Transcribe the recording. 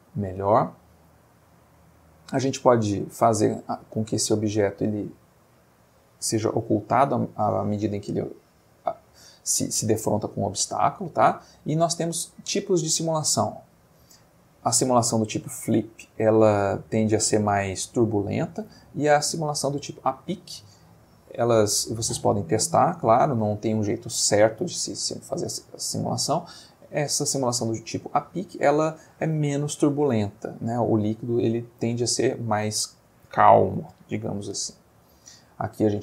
melhor. A gente pode fazer com que esse objeto ele seja ocultado à medida em que ele se defronta com um obstáculo, tá? E nós temos tipos de simulação. A simulação do tipo flip, ela tende a ser mais turbulenta, e a simulação do tipo APIC, vocês podem testar, claro, não tem um jeito certo de se fazer a simulação. Essa simulação do tipo APIC, ela é menos turbulenta, né? O líquido ele tende a ser mais calmo, digamos assim. Aqui